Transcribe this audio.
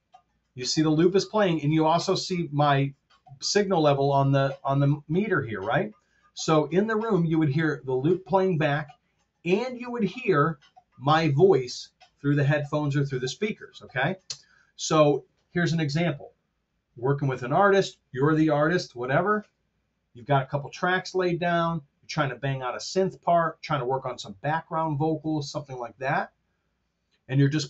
You see the loop is playing, and you also see my signal level on the meter here, right? So in the room, you would hear the loop playing back, and you would hear my voice through the headphones or through the speakers, okay? So here's an example. Working with an artist, you're the artist, whatever. You've got a couple tracks laid down. You're trying to bang out a synth part, trying to work on some background vocals, something like that. And you're just